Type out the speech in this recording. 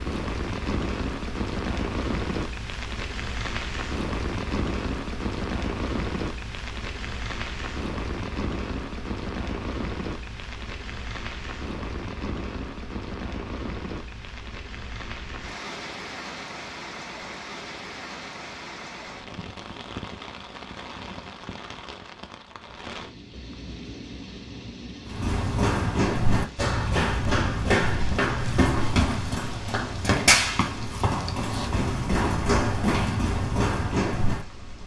(no speech)